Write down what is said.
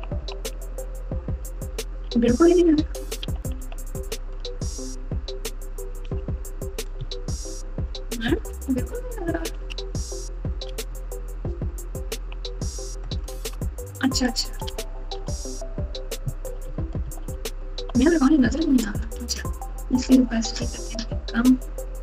बिल्कुल ही नहीं। बिल्कुल नहीं लग रहा। अच्छा अच्छा, मेरे को नजर नहीं आ रहा। अच्छा, इसलिए बस ठीक है, कम